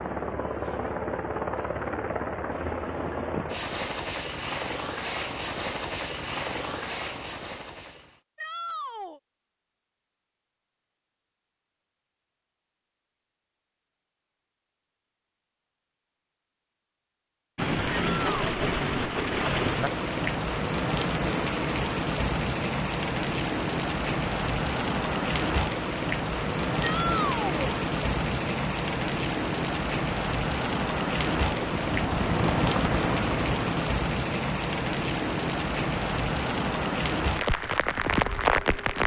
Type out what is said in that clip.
(no speech)